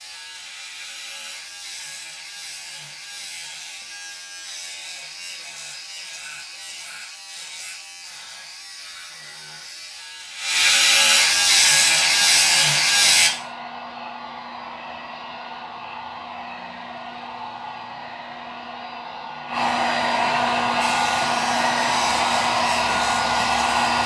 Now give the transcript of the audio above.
(no speech)